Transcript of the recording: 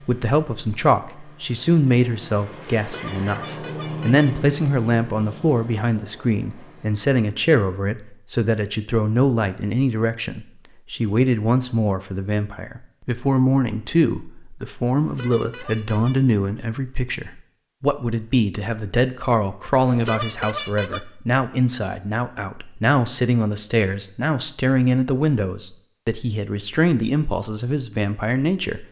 With the help of some chalk, she soon made herself ghastly enough, and then placing her lamp on the floor behind the screen, and setting a chair over it, so that it should throw no light in any direction, she waited once more for the vampire. Before morning, too, the form of Lilith had dawned anew in every picture. What would it be to have the dead Carl crawling about his house forever, now inside, now out, now sitting on the stairs, now staring in at the windows? That he had restrained the impulses of his vampire nature,